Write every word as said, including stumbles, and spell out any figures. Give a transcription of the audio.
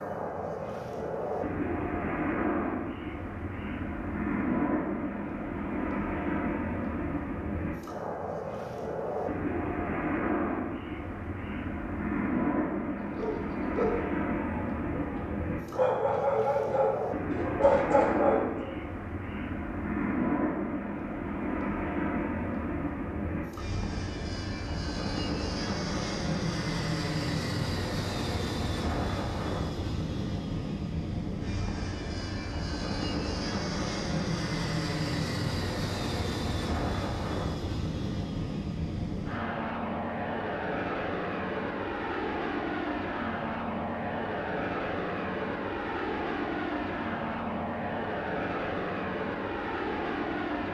(no speech)